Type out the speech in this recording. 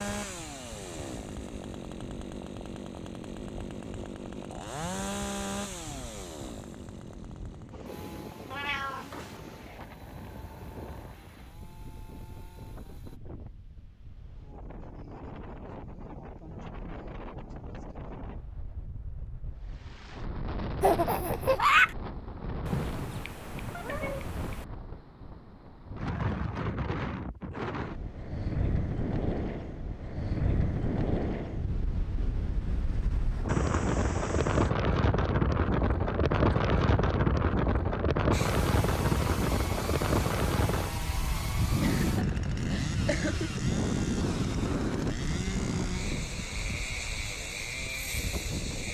(no speech)